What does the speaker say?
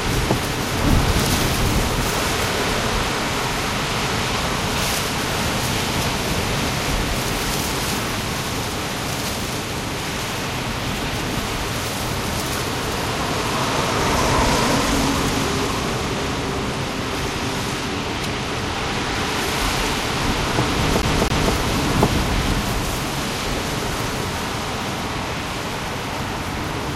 (no speech)